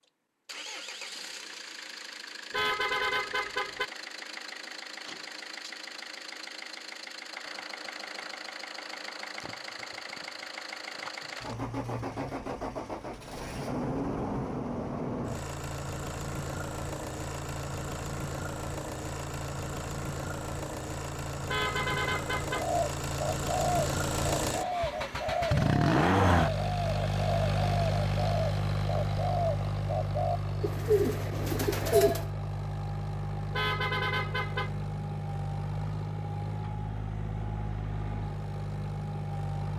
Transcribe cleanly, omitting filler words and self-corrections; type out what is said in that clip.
(no speech)